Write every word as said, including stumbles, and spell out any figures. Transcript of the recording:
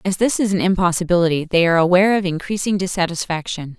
As this is an impossibility, they are aware of increasing dissatisfaction.